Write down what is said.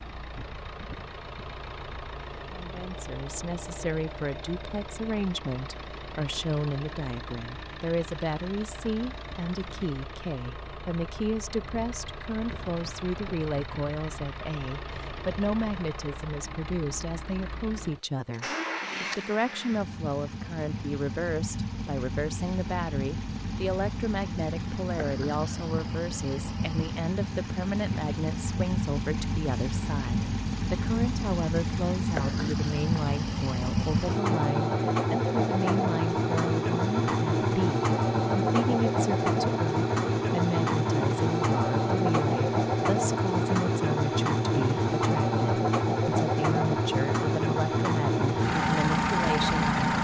Condensers necessary for a duplex arrangement are shown in the diagram. There is a battery C and a key K. When the key is depressed, current flows through the relay coils at A, but no magnetism is produced as they oppose each other. If the direction of flow of current be reversed by reversing the battery, the electromagnetic polarity also reverses and the end of the permanent magnet swings over to the other side. The current, however, flows out through the main line coil, over the line, and through the main line coil on B, completing its circuit to E and magnetizing the bar of the relay, thus causing its armature to be attracted. And so the armature of an electromagnet with manipulation